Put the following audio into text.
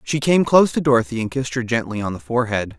She came close to Dorothy and kissed her gently on the forehead.